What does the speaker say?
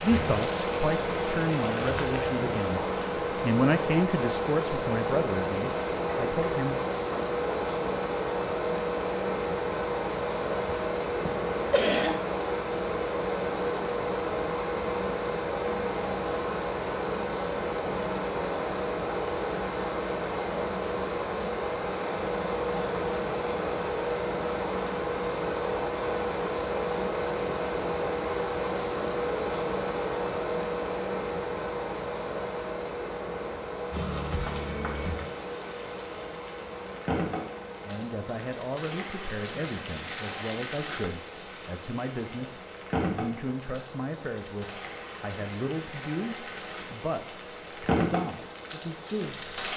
These thoughts quite turned my resolutions again, and when I came to discourse with my brother again, I told him, as I had already prepared everything as well as I could as to my business to whom to entrust my affairs with, I had little to do but to resolve. It is good